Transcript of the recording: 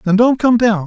then don't come down.